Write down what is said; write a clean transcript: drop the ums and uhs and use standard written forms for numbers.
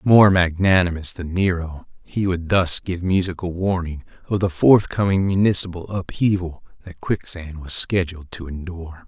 More magnanimous than Nero, he would thus give musical warning of the forthcoming municipal upheaval that Quicksand was scheduled to endure.